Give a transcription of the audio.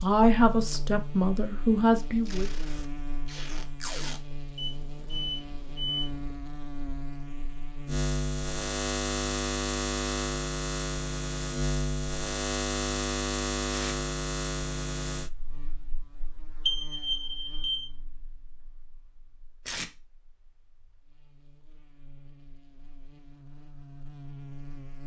I have a stepmother who has bewitched.